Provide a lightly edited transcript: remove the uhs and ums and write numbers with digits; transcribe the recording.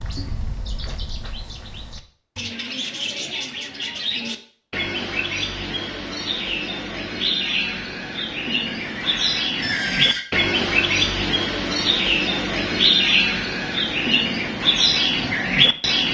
(no speech)